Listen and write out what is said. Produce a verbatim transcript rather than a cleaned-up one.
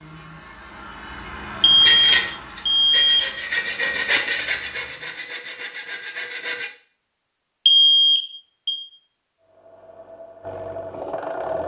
(no speech)